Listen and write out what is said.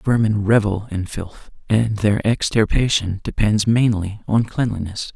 Vermin revel in filth, and their extirpation depends mainly on cleanliness.